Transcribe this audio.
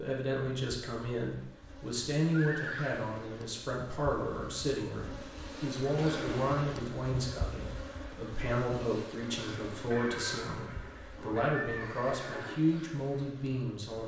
evidently just come in, was standing with her hat on in his front parlor or sitting room, whose walls were lined with wainscoting of paneled oak reaching from floor to ceiling, the latter being crossed by huge molded beams on